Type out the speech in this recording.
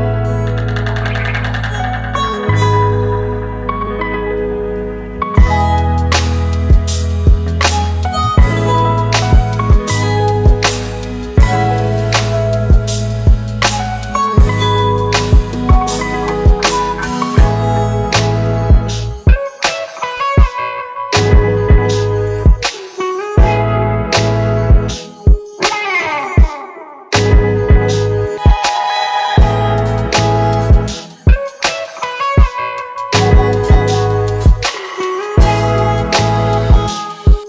(no speech)